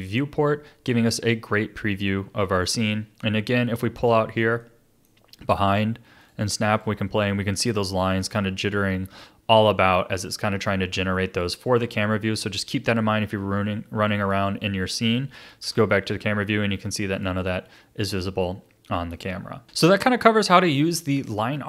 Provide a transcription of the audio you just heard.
viewport, giving us a great preview of our scene. And again, if we pull out here behind and snap, we can play and we can see those lines kind of jittering all about as it's kind of trying to generate those for the camera view. So just keep that in mind if you're running around in your scene. Just go back to the camera view and you can see that none of that is visible on the camera. So that kind of covers how to use the line